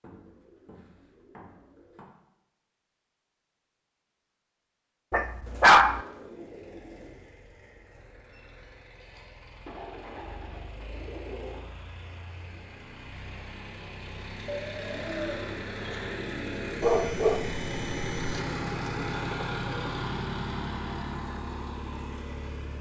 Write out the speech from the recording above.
(no speech)